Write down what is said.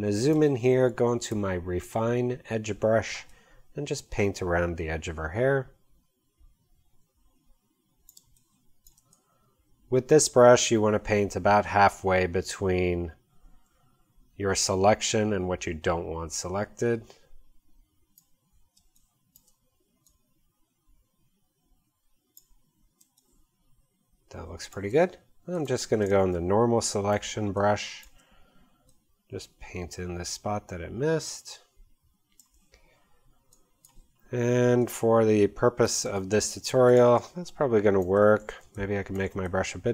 I'm going to zoom in here, go into my refine edge brush, and just paint around the edge of her hair. With this brush, you want to paint about halfway between your selection and what you don't want selected. That looks pretty good. I'm just going to go in the normal selection brush. Just paint in the spot that it missed. And for the purpose of this tutorial, that's probably going to work. Maybe I can make my brush a bit